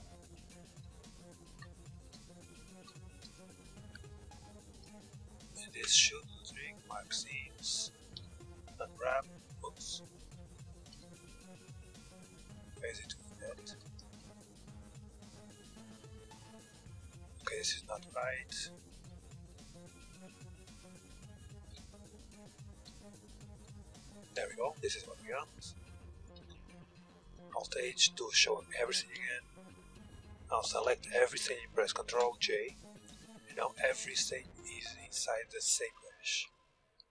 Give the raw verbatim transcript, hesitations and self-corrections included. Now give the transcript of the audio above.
This should drink magazines and wrap books. Visit that. Okay, this is not right. There we go, this is what we want. Alt H to show everything again. Now select everything, press Control J, and now everything is inside the same mesh.